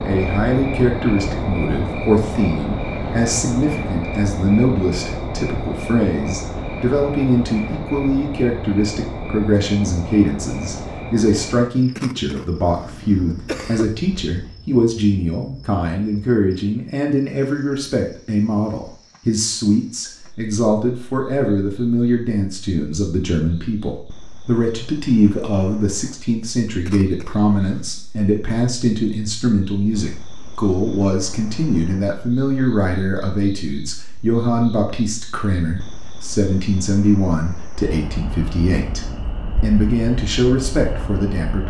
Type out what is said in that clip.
A highly characteristic motive or theme, as significant as the noblest typical phrase, developing into equally characteristic progressions and cadences, is a striking feature of the Bach fugue. As a teacher, he was genial, kind, encouraging, and in every respect a model. His suites exalted forever the familiar dance tunes of the German people. The recitative of the 16th century gave it prominence, and it passed into instrumental music. School was continued in that familiar writer of etudes, Johann Baptist Kramer, 1771 to 1858, and began to show respect for the Damper